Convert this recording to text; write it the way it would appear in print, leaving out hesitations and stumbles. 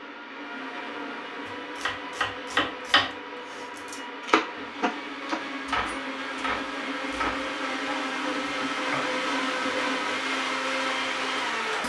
(no speech)